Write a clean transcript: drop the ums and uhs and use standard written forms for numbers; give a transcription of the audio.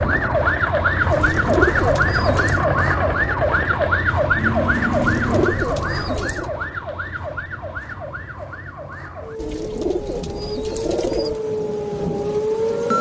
(no speech)